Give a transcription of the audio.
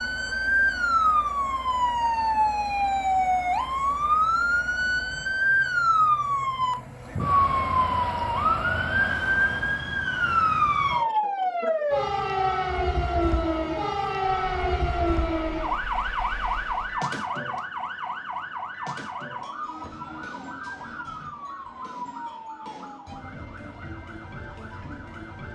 (no speech)